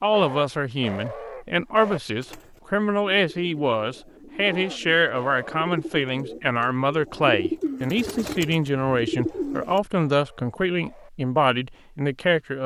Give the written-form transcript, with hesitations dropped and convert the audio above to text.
All of us are human, and Arbaces, criminal as he was, had his share of our common feelings and our mother clay. And each succeeding generation are often thus concretely embodied in the character